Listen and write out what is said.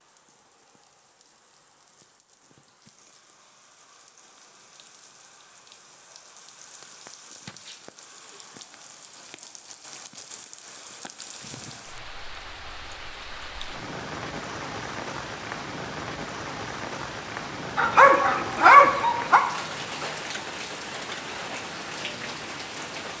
(no speech)